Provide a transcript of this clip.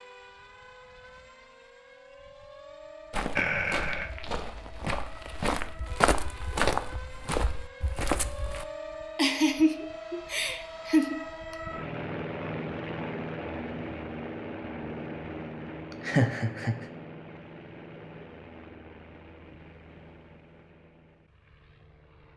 (no speech)